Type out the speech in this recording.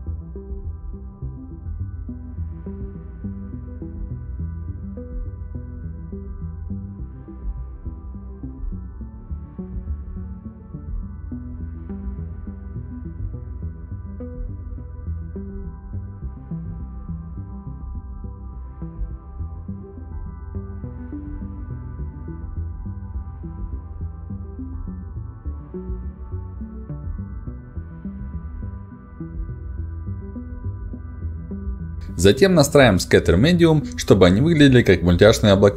Затем настраиваем Scatter Medium, чтобы они выглядели как мультяшные облака.